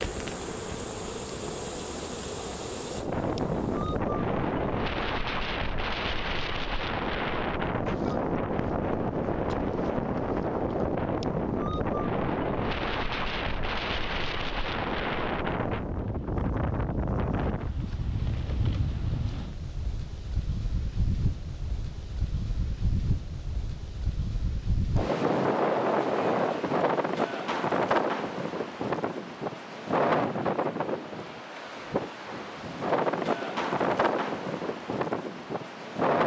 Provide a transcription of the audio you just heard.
(no speech)